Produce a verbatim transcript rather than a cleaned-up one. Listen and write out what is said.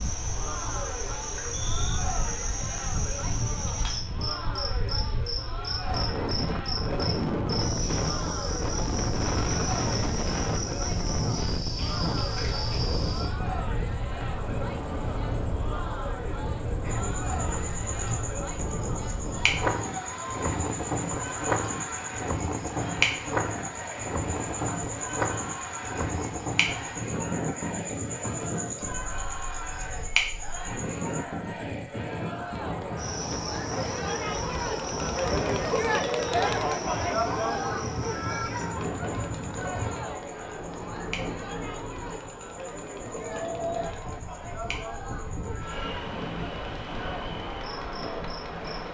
(no speech)